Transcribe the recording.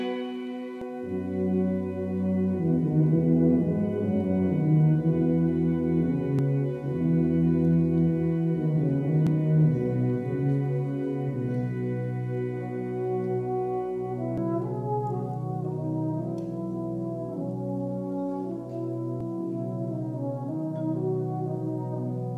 (no speech)